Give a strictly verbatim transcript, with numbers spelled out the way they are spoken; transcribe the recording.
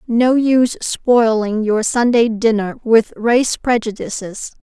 No use spoiling your Sunday dinner with race prejudices.